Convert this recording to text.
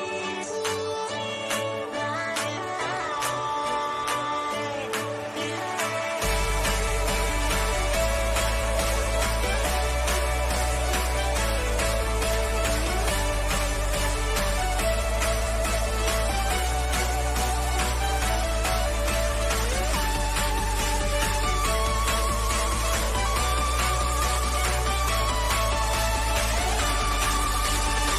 (no speech)